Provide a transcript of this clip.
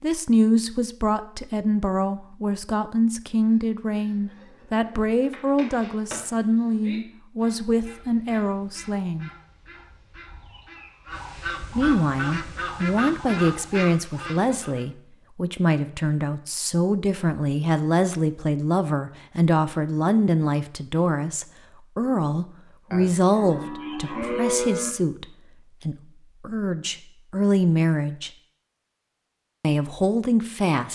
This news was brought to Edinburgh, where Scotland's king did reign, that brave Earl Douglas suddenly was with an arrow slain. Meanwhile, warned by the experience with Leslie, which might have turned out so differently had Leslie played lover and offered London life to Doris, Earl resolved to press his suit and urge early marriage, of holding fast